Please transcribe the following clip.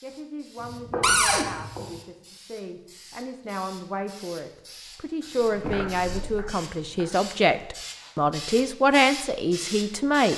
Deputies 1 was in the house with C and is now on the way for it, pretty sure of being able to accomplish his object. Commodities, what answer is he to make?